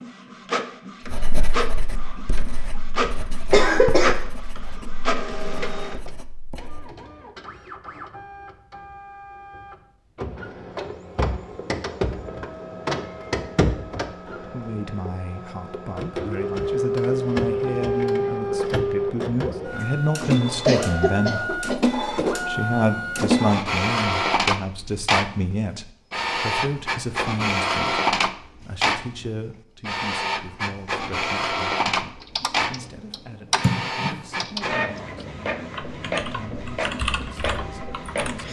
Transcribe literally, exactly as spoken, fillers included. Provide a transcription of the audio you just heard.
My heart pump very much as it does when I hear unexpected good news. I had not been mistaken then. She had disliked me, and perhaps disliked me yet. Her throat is a fine instrument. I shall teach her to use it with more expression. Instead of editing,